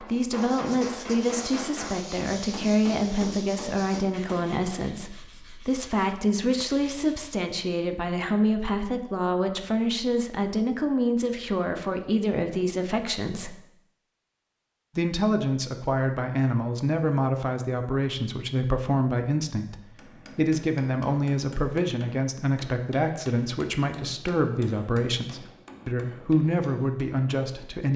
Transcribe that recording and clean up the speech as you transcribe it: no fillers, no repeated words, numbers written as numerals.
These developments lead us to suspect that Urticaria and Pemphigus are identical in essence. This fact is richly substantiated by the homeopathic law, which furnishes identical means of cure for either of these affections. The intelligence acquired by animals never modifies the operations which they perform by instinct. It is given them only as a provision against unexpected accidents which might disturb these operations, who never would be unjust to any